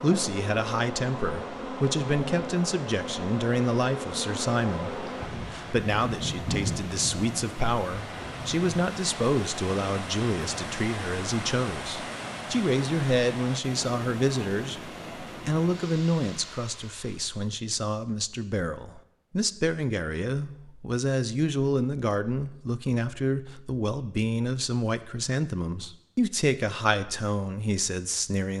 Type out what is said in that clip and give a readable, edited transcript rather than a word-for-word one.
Lucy had a high temper, which had been kept in subjection during the life of Sir Simon. But now that she had tasted the sweets of power, she was not disposed to allow Julius to treat her as he chose. She raised her head when she saw her visitors, and a look of annoyance crossed her face when she saw Mr. Beryl. Miss Berengaria was as usual in the garden, looking after the well-being of some white chrysanthemums. "You take a high tone," he said, sneeringly.